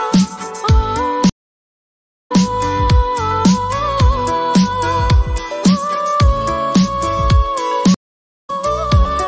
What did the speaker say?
(no speech)